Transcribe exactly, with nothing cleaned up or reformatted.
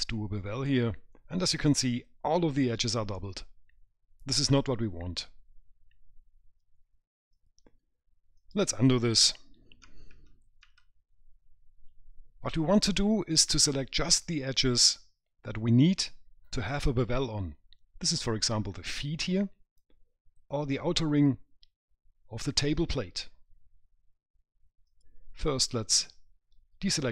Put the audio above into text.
Let's do a bevel here, and as you can see, all of the edges are doubled. This is not what we want. Let's undo this. What we want to do is to select just the edges that we need to have a bevel on. This is, for example, the feet here, or the outer ring of the table plate. First, let's deselect